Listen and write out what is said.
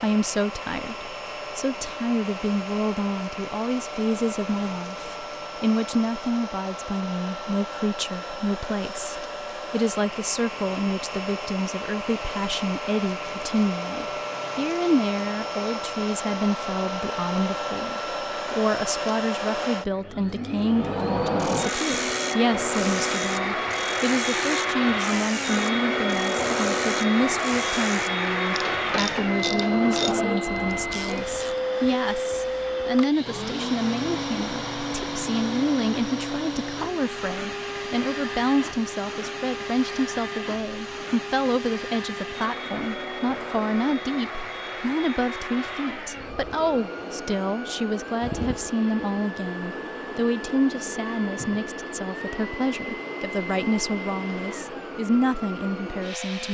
I am so tired of being whirled on through all these phases of my life, in which nothing abides by me, no creature, no place. It is like the circle in which the victims of earthly passion eddy continually. Here and there old trees had been felled the autumn before, or a squatter's roughly built and decaying cottage had disappeared. "Yes," said Mr. Bell, "it is the first changes amongst a million things that make such a mystery of time to a man after he has released the sense of the mysterious." "Yes, and then at the station a man came up, tipsy and reeling, and he tried to collar Fred, and overbalanced himself as Fred wrenched himself away, and fell over the edge of the platform, not far, not deep, not above 3 feet. But oh!" Still, she was glad to have seen them all again, though a tinge of sadness mixed itself with her pleasure. "If the rightness or wrongness is nothing in comparison to